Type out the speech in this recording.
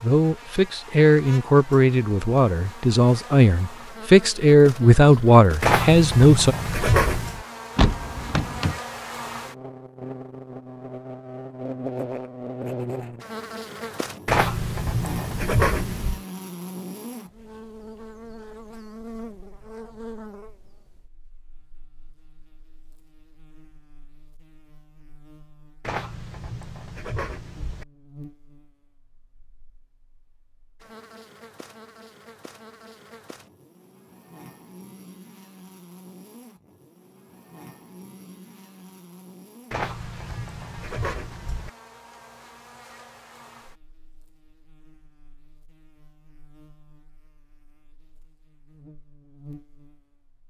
Though fixed air incorporated with water dissolves iron, fixed air without water has no such.